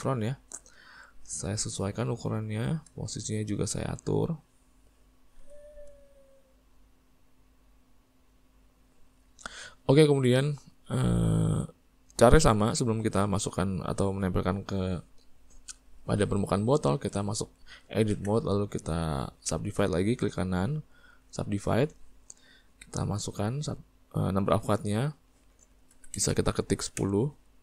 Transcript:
front ya. Saya sesuaikan ukurannya, posisinya juga saya atur. Oke, kemudian cara sama sebelum kita masukkan atau menempelkan pada permukaan botol, kita masuk edit mode, lalu kita subdivide lagi, klik kanan, subdivide, kita masukkan number of cut-nya, bisa kita ketik 10,